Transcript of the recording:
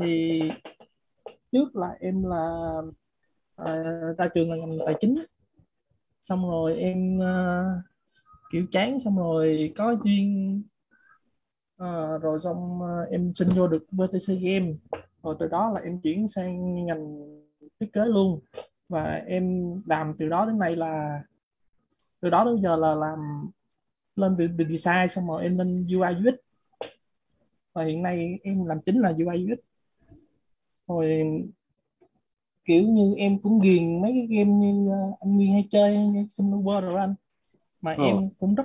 Thì trước là em là ra trường là ngành tài chính, xong rồi em kiểu chán, xong rồi có duyên, rồi xong em xin vô được VTC Game, rồi từ đó là em chuyển sang ngành thiết kế luôn, và em làm từ đó đến nay là từ đó đến giờ là làm lên về design, xong rồi em lên UI UX, và hiện nay em làm chính là UI UX. Rồi kiểu như em cũng ghiền mấy cái game như anh Nguyên hay chơi, như Snowball rồi anh, mà em cũng rất